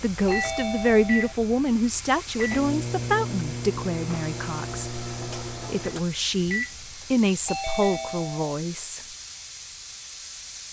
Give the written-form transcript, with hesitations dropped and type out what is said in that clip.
the ghost of the very beautiful woman whose statue adorns the fountain," declared Mary Cox. "If it were she," in a sepulchral voice.